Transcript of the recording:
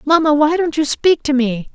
Mama, why don't you speak to me?